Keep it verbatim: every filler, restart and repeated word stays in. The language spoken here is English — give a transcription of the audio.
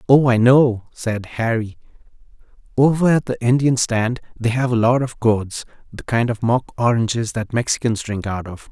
"Oh, I know," said Harry. "Over at the Indian stand they have a lot of gourds, the kind of mock oranges that Mexicans drink out of.